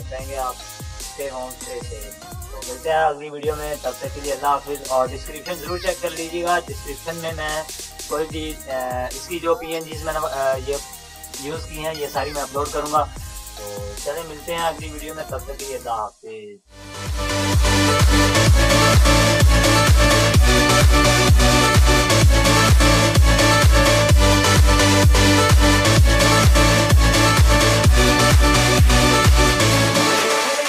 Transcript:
कहेंगे आपके home stay से। तो मिलते हैं अगली वीडियो में, तब तक के लिए अल्लाह हाफिज़। और डिस्क्रिप्शन ज़रूर चेक कर लीजिएगा, डिस्क्रिप्शन में मैं कोई भी इसकी जो PNGs मैंने ये यूज़ की हैं ये सारी मैं अपलोड करूँगा। तो चलें मिलते हैं अगली वीडियो में, तब तक के लिए अल्लाह हाफिज़।